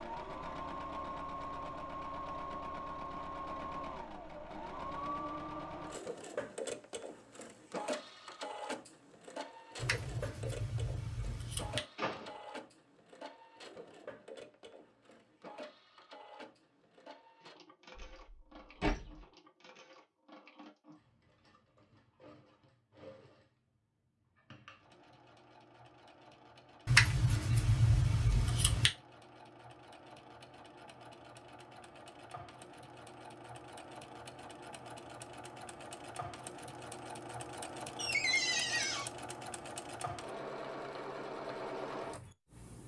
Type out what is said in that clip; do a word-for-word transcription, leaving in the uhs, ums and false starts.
(no speech)